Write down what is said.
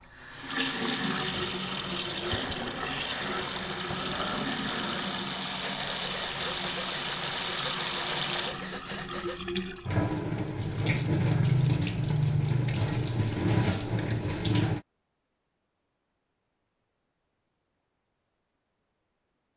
(no speech)